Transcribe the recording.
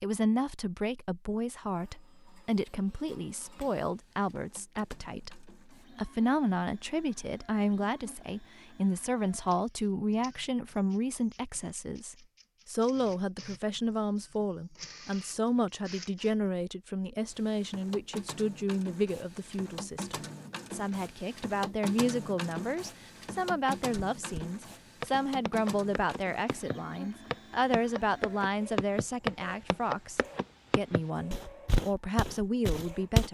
It was enough to break a boy's heart, and it completely spoiled Albert's appetite. A phenomenon attributed, I am glad to say, in the servants' hall to reaction from recent excesses. So low had the profession of arms fallen, and so much had it degenerated from the estimation in which it stood during the vigour of the feudal system. Some had kicked about their musical numbers, some about their love scenes, some had grumbled about their exit lines, others about the lines of their second act frocks. Get me one, or perhaps a wheel would be better.